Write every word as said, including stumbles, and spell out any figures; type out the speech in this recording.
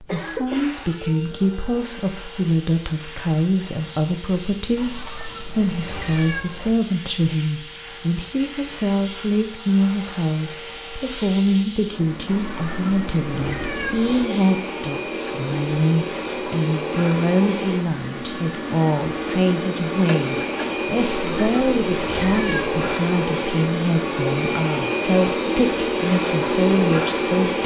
The sons became keepers of Philodotus' cows and other property, and his wife a servant to him, and he himself lived near his house, performing the duty of an attendant. He had stopped smiling, and the rosy light had all faded away, as though the candles inside of him had gone out. So thick and the foliage so